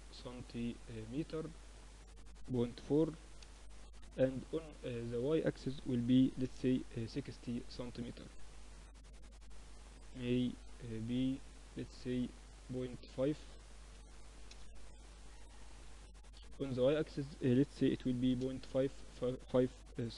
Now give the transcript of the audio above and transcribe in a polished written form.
centimeter 0.4, and on the y-axis will be, let's say, 60 centimeter. May be, let's say, 0.5. On the y-axis, let's say it will be 0.55